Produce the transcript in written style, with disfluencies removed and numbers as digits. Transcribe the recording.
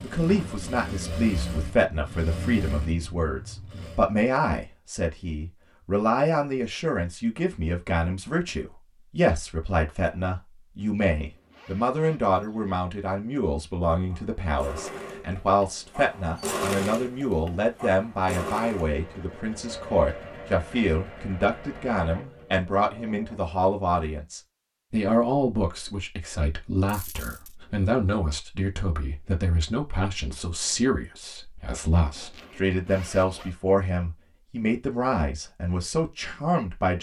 The Caliph was not displeased with Fetnah for the freedom of these words. "But may I," said he, "rely on the assurance you give me of Ghanim's virtue?" "Yes," replied Fetnah, "you may." The mother and daughter were mounted on mules belonging to the palace, and whilst Fetnah on another mule led them by a byway to the prince's court, Jafil conducted Ghanim and brought him into the hall of audience. They are all books which excite laughter, and thou knowest, dear Toby, that there is no passion so serious as lust. Treated themselves before him. He made them rise, and was so charmed by